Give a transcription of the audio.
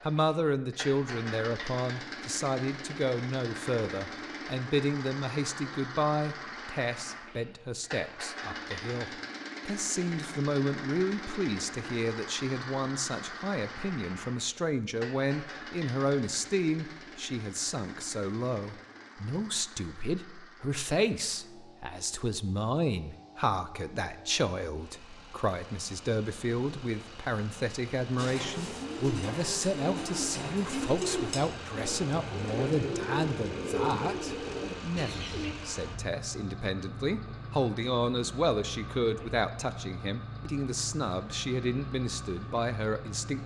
Her mother and the children thereupon decided to go no further, and bidding them a hasty goodbye, Tess bent her steps up the hill. Tess seemed for the moment really pleased to hear that she had won such high opinion from a stranger when, in her own esteem, she had sunk so low. "No, stupid, her face, as 'twas mine." "Hark at that child," cried Mrs. Durbeyfield with parenthetic admiration. "We'll never set out to see you folks without dressing up more than Dan than that." "Never," said Tess independently, holding on as well as she could without touching him, eating the snub she had administered by her instinctive